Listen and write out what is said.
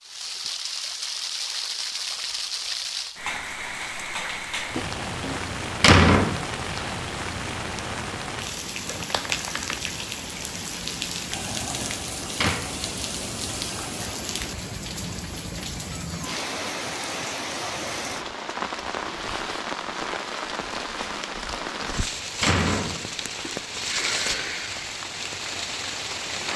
(no speech)